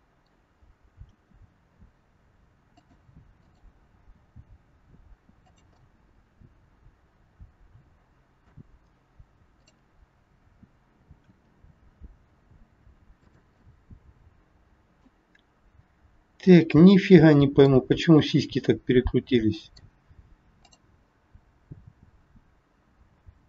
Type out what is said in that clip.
Так, нифига не пойму, почему сиськи так перекрутились.